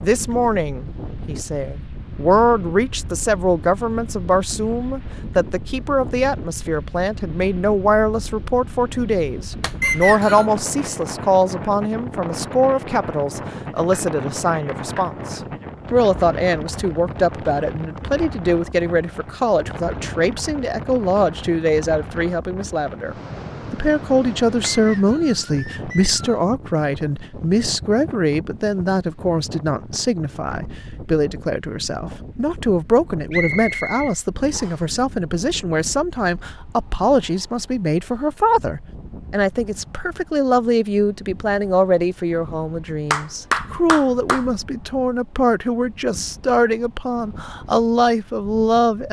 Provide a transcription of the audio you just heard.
"This morning," he said, "word reached the several governments of Barsoom that the keeper of the atmosphere plant had made no wireless report for 2 days, nor had almost ceaseless calls upon him from a score of capitals elicited a sign of response." Marilla thought Anne was too worked up about it and had plenty to do with getting ready for college without traipsing to Echo Lodge 2 days out of 3 helping Miss Lavendar. The pair called each other ceremoniously Mr. Arkwright and Miss Gregory, but then that, of course, did not signify, Billy declared to herself. Not to have broken it would have meant for Alice the placing of herself in a position where sometime apologies must be made for her father. "And I think it's perfectly lovely of you to be planning already for your home of dreams. Cruel that we must be torn apart till we're just starting upon a life of love